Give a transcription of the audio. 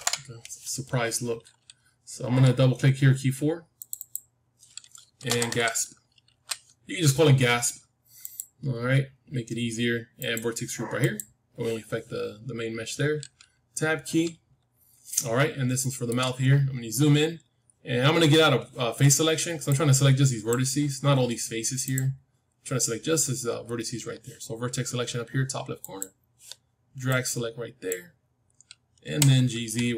the surprised look. So I'm going to double click here, Q4, and gasp. You can just call it gasp. Alright, make it easier. And vertex group right here. We'll only affect the main mesh there. Tab key. Alright, and this one's for the mouth here. I'm going to zoom in. And I'm going to get out of face selection because I'm trying to select just these vertices, not all these faces here. I'm trying to select just this vertices right there. So vertex selection up here, top left corner. Drag select right there. And then GZ.